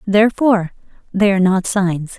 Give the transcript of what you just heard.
Therefore, they are not signs.